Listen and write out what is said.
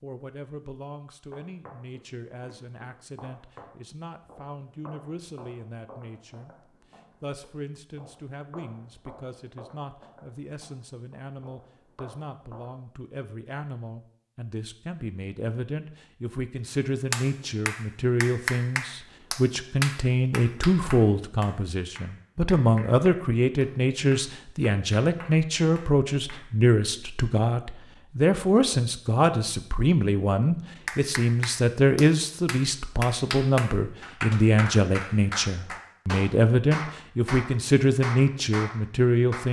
or whatever belongs to any nature as an accident is not found universally in that nature. Thus, for instance, to have wings, because it is not of the essence of an animal, does not belong to every animal. And this can be made evident if we consider the nature of material things, which contain a twofold composition. But among other created natures, the angelic nature approaches nearest to God. Therefore, since God is supremely one, it seems that there is the least possible number in the angelic nature. Made evident if we consider the nature of material things.